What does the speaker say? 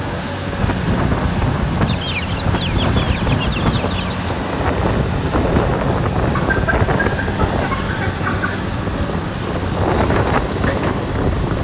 (no speech)